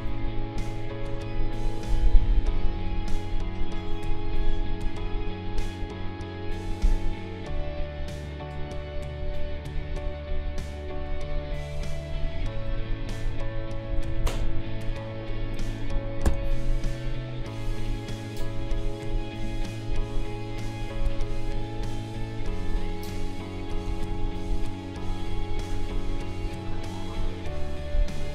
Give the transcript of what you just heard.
(no speech)